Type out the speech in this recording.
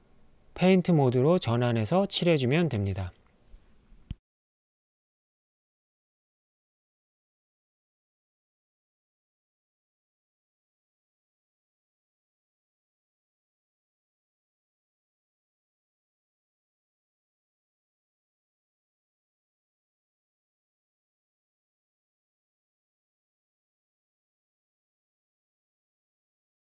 페인트 모드로 전환해서 칠해주면 됩니다.